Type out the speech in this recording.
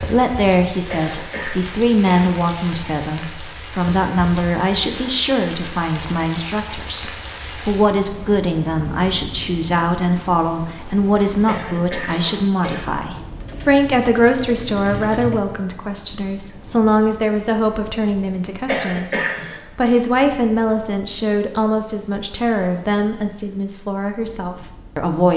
"Let there," he said, "be 3 men walking together. From that number I should be sure to find my instructors. For what is good in them I should choose out and follow, and what is not good I should modify." Frank at the grocery store rather welcomed questioners, so long as there was the hope of turning them into customers. But his wife and Millicent showed almost as much terror of them as did Miss Flora herself. "Avoid